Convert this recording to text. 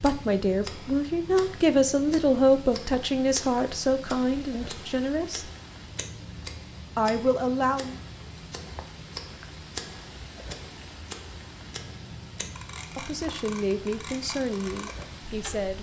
But, my dear, will you not give us a little hope of touching this heart so kind and generous?" "I will allow opposition made me concerning you," he said.